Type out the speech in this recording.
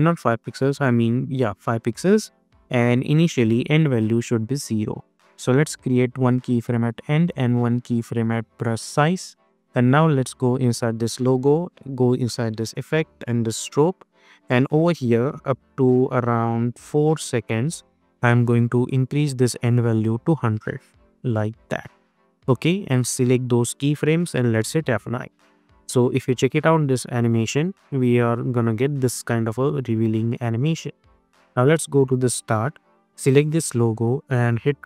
not 5 pixels, I mean 5 pixels, and initially end value should be 0. So let's create one keyframe at end and one keyframe at brush size. And now let's go inside this logo, go inside this effect and the strobe, and over here up to around 4 seconds, I'm going to increase this end value to 100 like that. Okay, and select those keyframes and let's hit F9. So if you check it out, this animation, we are gonna get this kind of a revealing animation. Now let's go to the start, select this logo and hit